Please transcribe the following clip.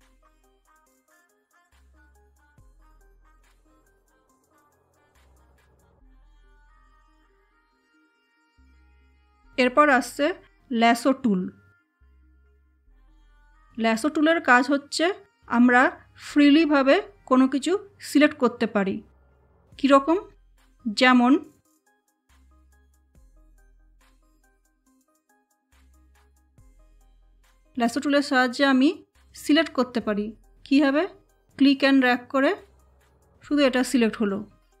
এরপর আসছে ল্যাসো টুল। ল্যাসো টুলের কাজ হচ্ছে আমরা ফ্রিলিভাবে কোনো কিছু সিলেক্ট করতে পারি। কীরকম? যেমন ল্যাসো টুলের সাহায্যে আমি সিলেক্ট করতে পারি। কীভাবে? ক্লিক অ্যান্ড ড্র্যাগ করে শুধু এটা সিলেক্ট হলো।